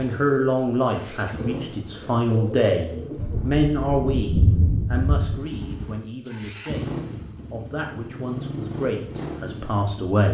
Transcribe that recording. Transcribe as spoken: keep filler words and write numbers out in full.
and her long life hath reached its final day. Men are we, and must grieve when even the day of that which once was great has passed away.